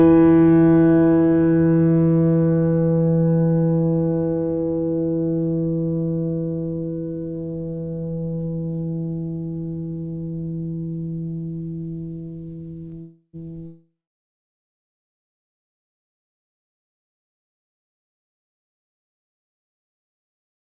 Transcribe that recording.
(no speech)